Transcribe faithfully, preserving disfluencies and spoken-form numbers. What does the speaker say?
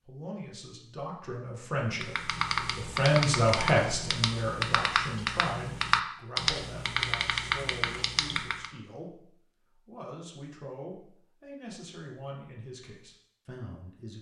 Polonius's doctrine of friendship, the friends thou hadst in their adoption tried, grapple them without full use of steel, was, we trow, a necessary one in his case. Found is